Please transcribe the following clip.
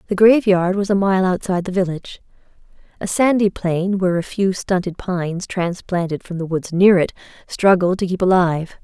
The graveyard was a mile outside the village. A sandy plain where a few stunted pines transplanted from the woods near it struggled to keep alive.